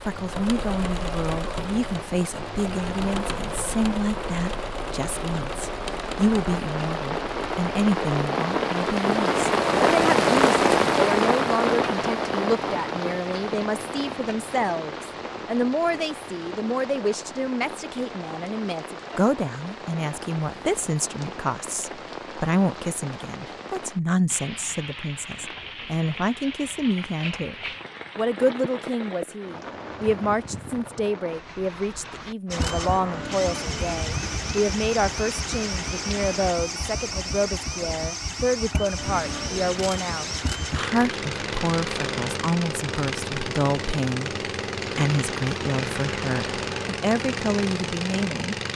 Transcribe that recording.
Freckles, when you go into the world and you can face a big audience and sing like that just once, you will be immortal, and anything you want will be yours. They have Jesus. They are no longer content to be looked at merely. They must see for themselves. And the more they see, the more they wish to domesticate man and emancipate. Go down and ask him what this instrument costs. But I won't kiss him again. That's nonsense, said the princess. And if I can kiss him, you can too. What a good little king was he. We have marched since daybreak. We have reached the evening of a long and toilsome day. We have made our first change with Mirabeau, the second with Robespierre, the third with Bonaparte. We are worn out. The heart of poor Freckles almost burst with dull pain, and his great love for her. Of every color you could be naming,